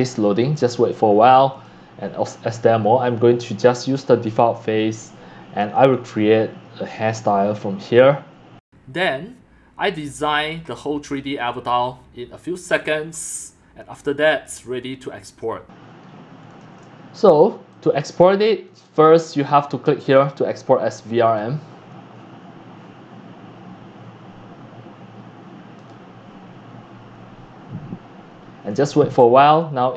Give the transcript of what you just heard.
face loading. Just wait for a while. And as demo, I'm going to just use the default face, and I will create a hairstyle from here. Then I design the whole 3D avatar in a few seconds, and after that it's ready to export. So to export it, first you have to click here to export as VRM. And just wait for a while. Now